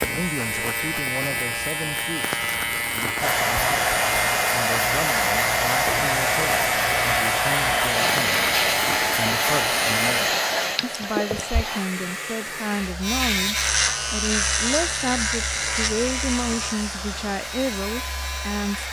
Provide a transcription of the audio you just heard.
Indians were keeping one of their 7 troops in the capital and their governors were acting in accordance with the appointment of their king and the first in America. By the second and third kind of knowledge, it is less subject to those emotions which are evil and